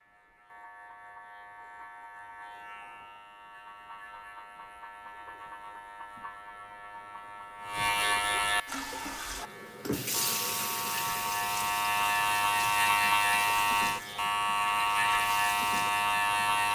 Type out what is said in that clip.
(no speech)